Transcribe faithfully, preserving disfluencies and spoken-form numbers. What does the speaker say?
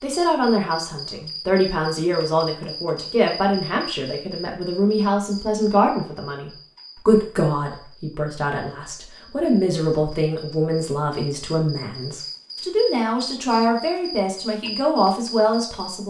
They set out on their house hunting. Thirty pounds a year was all they could afford to give, but in Hampshire they could have met with a roomy house and pleasant garden for the money. "Good God," he burst out at last. "What a miserable thing a woman's love is to a man's." "To do now is to try our very best to make it go off as well as possible.